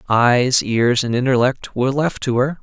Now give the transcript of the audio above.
Eyes, ears, and intellect were left to her.